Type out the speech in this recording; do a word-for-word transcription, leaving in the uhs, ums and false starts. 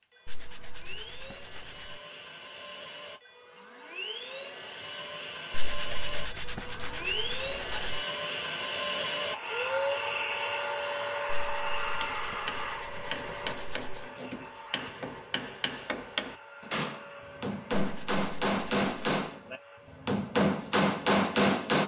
Right.